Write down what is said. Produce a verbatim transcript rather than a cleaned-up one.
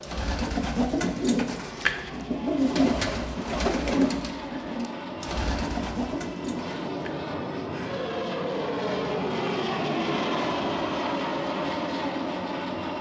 (no speech)